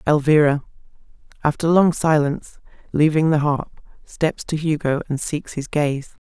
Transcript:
Elvira, after long silence, leaving the harp, steps to Hugo and seeks his gaze.